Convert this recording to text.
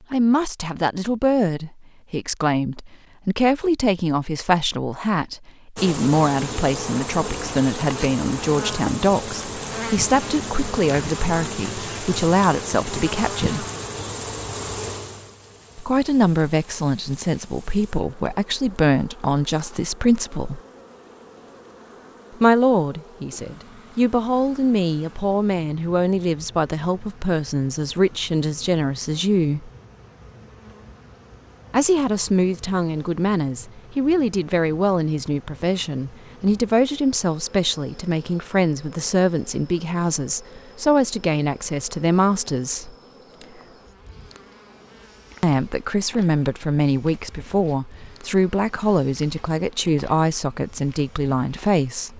"I must have that little bird," he exclaimed, and carefully taking off his fashionable hat, even more out of place in the tropics than it had been on the Georgetown docks, he slapped it quickly over the parakeet, which allowed itself to be captured. Quite a number of excellent and sensible people were actually burnt on just this principle. "My lord," he said, "you behold in me a poor man who only lives by the help of persons as rich and as generous as you." As he had a smooth tongue and good manners, he really did very well in his new profession, and he devoted himself specially to making friends with the servants in big houses, so as to gain access to their masters. A lamp that Chris remembered from many weeks before threw black hollows into Claggett Chew's eye sockets and deeply lined face.